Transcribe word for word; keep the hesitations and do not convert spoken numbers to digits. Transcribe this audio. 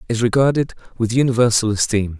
is regarded with universal esteem.